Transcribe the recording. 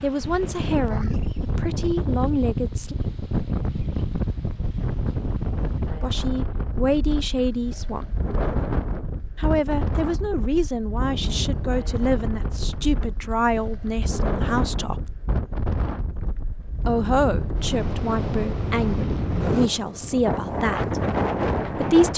There was once a heron, a pretty long-legged, boshy, wady, shady swan. However, there was no reason why she should go to live in that stupid dry old nest on the housetop. "Oh ho!" chirped Whitebird angrily. "We shall see about that." But these